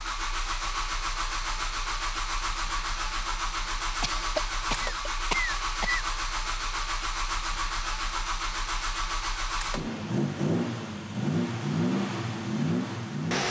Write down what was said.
(no speech)